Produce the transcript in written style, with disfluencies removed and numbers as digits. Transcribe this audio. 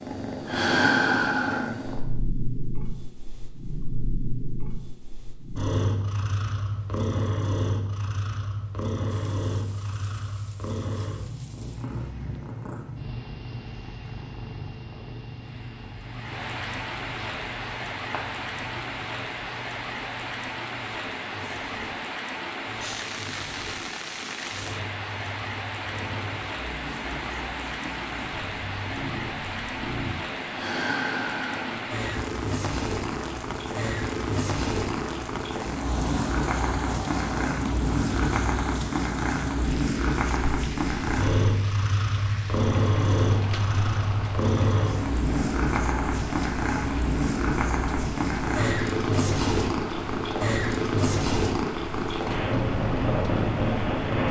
(no speech)